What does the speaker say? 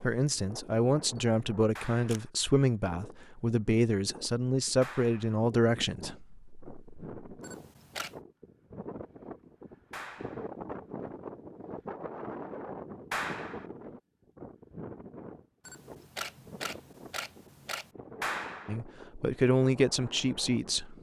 For instance, I once dreamt about a kind of swimming bath where the bathers suddenly separated in all directions. But could only get some cheap seats.